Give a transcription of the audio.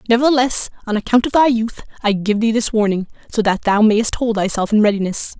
Nevertheless, on account of thy youth, I give thee this warning, so that thou mayest hold thyself in readiness.